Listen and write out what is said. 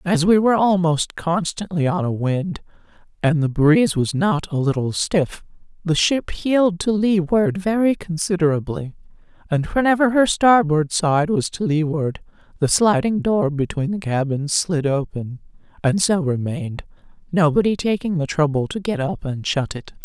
as we were almost constantly on a wind, and the breeze was not a little stiff. The ship heeled to leeward very considerably, and whenever her starboard side was to leeward, the sliding door between the cabins slid open, and so remained, nobody taking the trouble to get up and shut it.